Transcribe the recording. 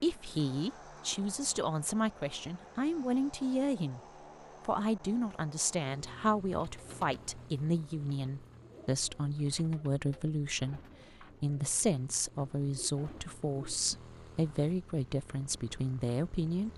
If he chooses to answer my question, I am willing to hear him, for I do not understand how we are to fight in the Union. Insist on using the word revolution in the sense of a resort to force. A very great difference between their opinion